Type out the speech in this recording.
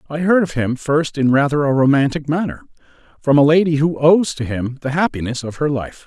I heard of him first in rather a romantic manner, from a lady who owes to him the happiness of her life.